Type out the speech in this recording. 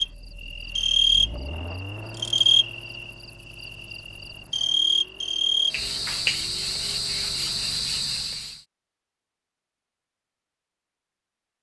(no speech)